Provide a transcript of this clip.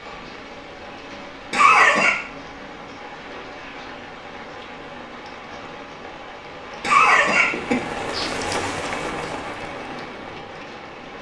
(no speech)